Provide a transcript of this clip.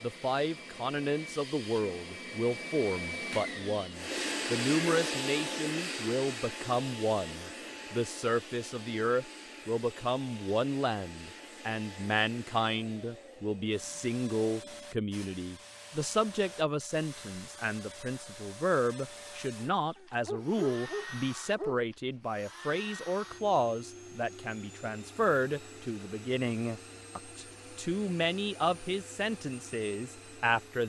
The 5 continents of the world will form but one. The numerous nations will become one. The surface of the earth will become one land, and mankind will be a single community. The subject of a sentence and the principal verb should not, as a rule, be separated by a phrase or clause that can be transferred to the beginning. Too many of his sentences after